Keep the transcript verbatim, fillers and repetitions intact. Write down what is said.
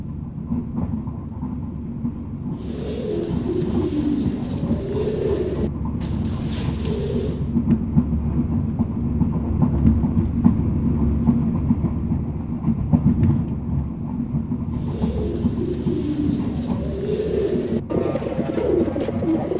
(no speech)